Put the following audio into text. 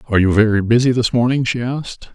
"Are you very busy this morning?" she asked.